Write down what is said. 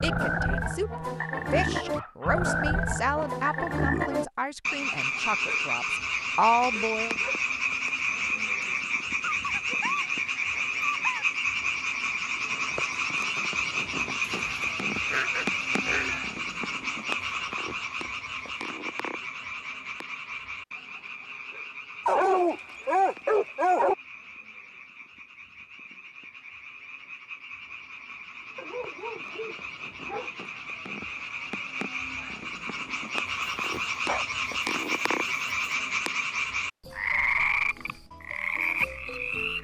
It contains soup, fish, roast meat, salad, apple dumplings, ice cream, and chocolate drops, all boiled.